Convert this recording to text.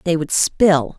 they would spill.